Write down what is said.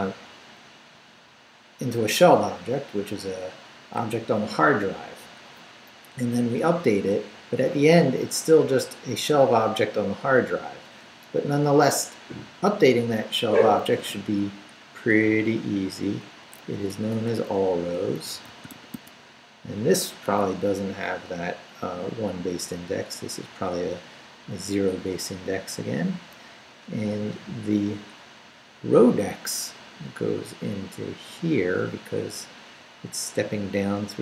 into a shelled object, which is an object on the hard drive. And then we update it, but at the end it's still just a shelled object on the hard drive. But nonetheless, updating that shelled object should be pretty easy. It is known as all rows. And this probably doesn't have that 1 based index. This is probably a 0 base index again. And the row dex goes into here because it's stepping down through